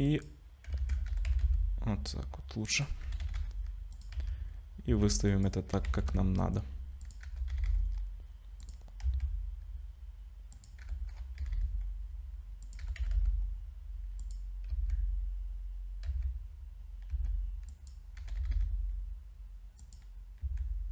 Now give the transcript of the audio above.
И вот так вот лучше. И выставим это так, как нам надо.